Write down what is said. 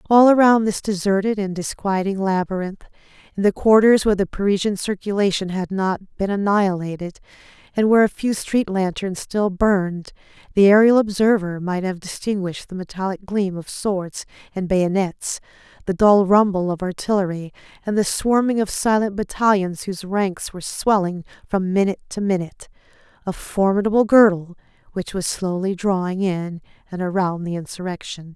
All around this deserted and disquieting labyrinth, in the quarters where the Parisian circulation had not been annihilated, and where a few street lanterns still burned, the aerial observer might have distinguished the metallic gleam of swords and bayonets, the dull rumble of artillery, and the swarming of silent battalions whose ranks were swelling from minute to minute, a formidable girdle which was slowly drawing in and around the insurrection.